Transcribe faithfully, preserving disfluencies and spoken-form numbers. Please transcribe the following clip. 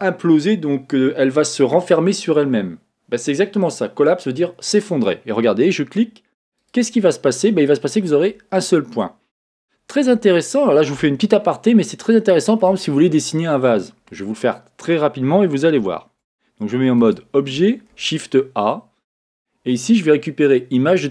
imploser, donc euh, elle va se renfermer sur elle-même. Ben, c'est exactement ça, collapse veut dire s'effondrer. Et regardez, je clique, qu'est-ce qui va se passer? Ben, il va se passer que vous aurez un seul point. Très intéressant, alors là je vous fais une petite aparté, mais c'est très intéressant par exemple si vous voulez dessiner un vase. Je vais vous le faire très rapidement et vous allez voir. Donc je mets en mode objet, shift A, et ici je vais récupérer image de